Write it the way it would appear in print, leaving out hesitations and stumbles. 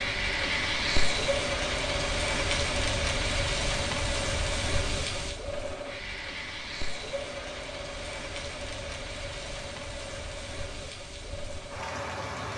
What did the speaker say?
(no speech)